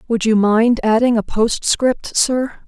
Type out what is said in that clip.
Would you mind adding a postscript, sir?